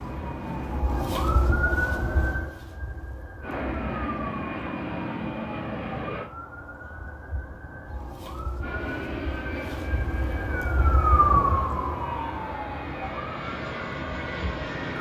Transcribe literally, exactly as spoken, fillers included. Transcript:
(no speech)